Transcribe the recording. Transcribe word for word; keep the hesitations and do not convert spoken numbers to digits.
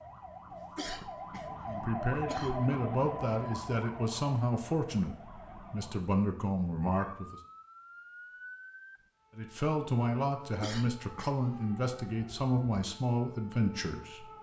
Prepared to admit about that is that it was somehow fortunate, Mister Bundercombe remarked with a that it fell to my lot to have Mister Cullen investigate some of my small adventures.